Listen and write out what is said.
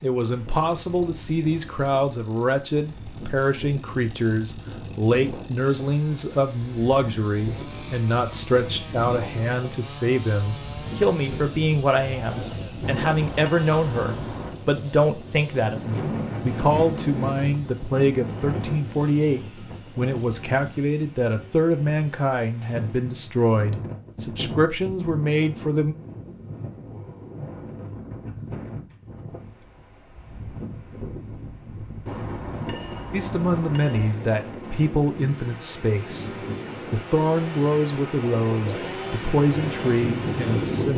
It was impossible to see these crowds of wretched, perishing creatures, late nurslings of luxury, and not stretch out a hand to save them. Kill me for being what I am, and having ever known her, but don't think that of me. We called to mind the plague of 1348, when it was calculated that 1/3 of mankind had been destroyed. Subscriptions were made for the least among the many that people infinite space. The thorn grows with the rose, the poison tree, and a